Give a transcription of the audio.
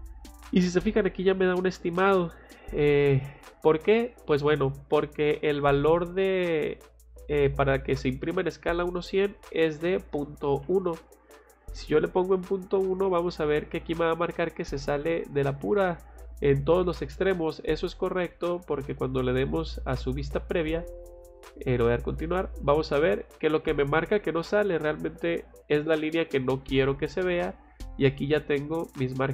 Y si se fijan, aquí ya me da un estimado. ¿Por qué? Pues bueno, porque el valor de para que se imprima en escala 1:100 es de 0.1. Si yo le pongo en 0.1, vamos a ver que aquí me va a marcar que se sale de la pura en todos los extremos. Eso es correcto, porque cuando le demos a su vista previa, le voy a dar continuar, vamos a ver que lo que me marca que no sale realmente es la línea que no quiero que se vea. Y aquí ya tengo mis marcas